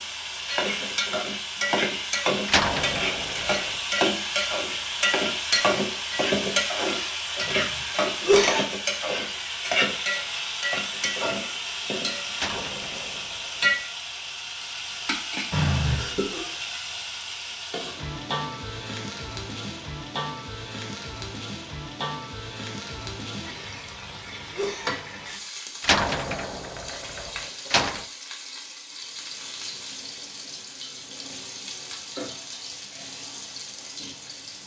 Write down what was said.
(no speech)